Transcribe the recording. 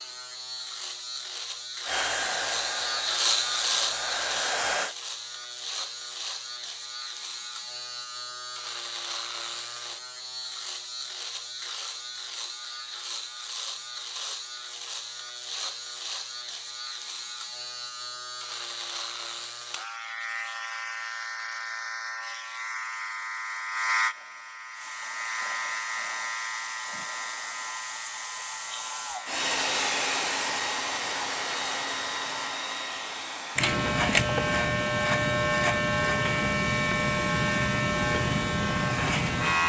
(no speech)